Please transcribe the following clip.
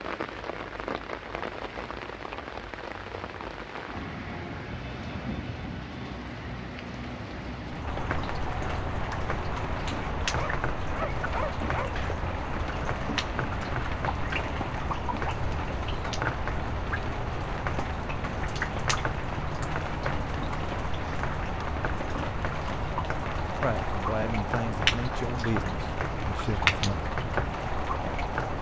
Right, I'm glad and things that make your business.